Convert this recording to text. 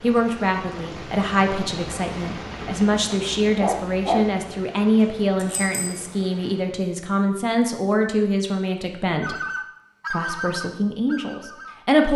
He worked rapidly, at a high pitch of excitement, as much through sheer desperation as through any appeal inherent in the scheme, either to his common sense or to his romantic bent. Prosperous-looking angels, and a